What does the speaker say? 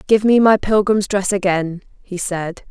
"Give me my pilgrim's dress again," he said.